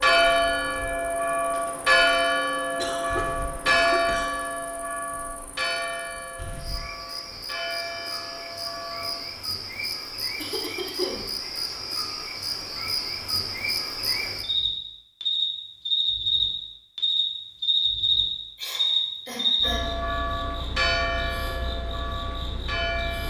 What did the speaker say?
(no speech)